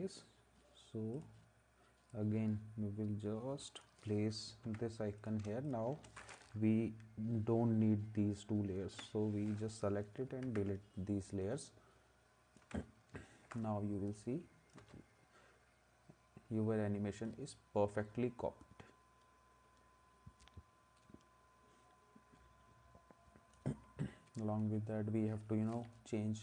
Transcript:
place. So again we will just place this icon here. Now we don't need these two layers, so we just select it and delete these layers. Now you will see your animation is perfectly copied. Along with that, we have to change